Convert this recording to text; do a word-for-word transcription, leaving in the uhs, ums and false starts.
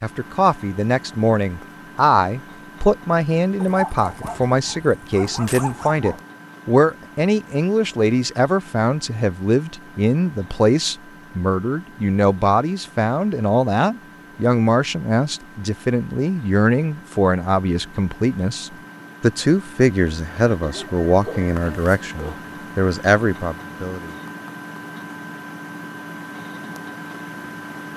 After coffee the next morning, I put my hand into my pocket for my cigarette case and didn't find it. Were any English ladies ever found to have lived in the place murdered? You know, bodies found and all that? Young Martian asked, diffidently, yearning for an obvious completeness. The two figures ahead of us were walking in our direction. There was every probability